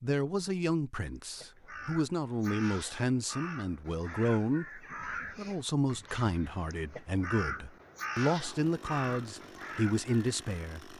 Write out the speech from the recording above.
There was a young prince who was not only most handsome and well-grown, but also most kind-hearted and good. Lost in the clouds, he was in despair